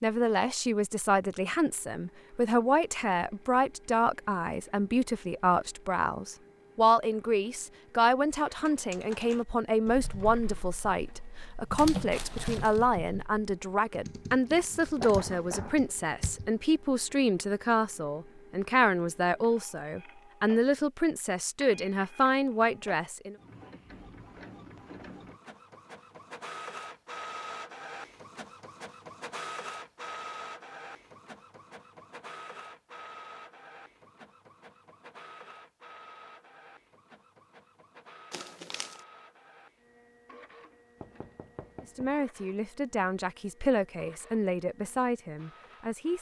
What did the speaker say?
Nevertheless, she was decidedly handsome, with her white hair, bright dark eyes, and beautifully arched brows. While in Greece, Guy went out hunting and came upon a most wonderful sight, a conflict between a lion and a dragon. And this little daughter was a princess, and people streamed to the castle, and Charon was there also, and the little princess stood in her fine white dress in Mr. Merrithew lifted down Jackie's pillowcase and laid it beside him, as he